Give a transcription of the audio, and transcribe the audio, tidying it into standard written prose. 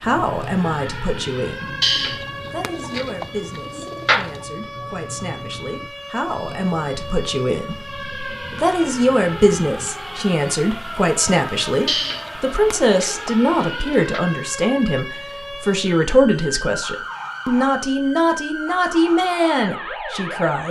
How am I to put you in? That is your business, he answered, quite snappishly. How am I to put you in? That is your business, she answered, quite snappishly. The princess did not appear to understand him, for she retorted his question. Naughty, naughty, naughty man, she cried.